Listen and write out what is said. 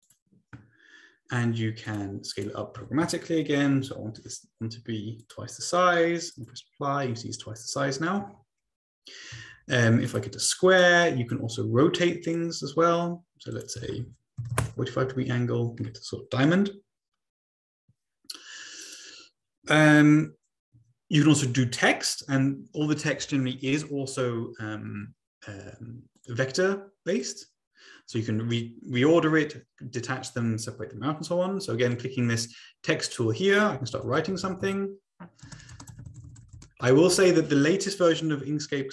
And you can scale it up programmatically again. So I wanted this one to be twice the size. And press apply, you see it's twice the size now. If I get a square, you can also rotate things as well. So let's say 45-degree angle and get a sort of diamond. You can also do text, and all the text generally is also vector based. So you can reorder it, detach them, separate them out, and so on. So again, clicking this text tool here, I can start writing something. I will say that the latest version of Inkscape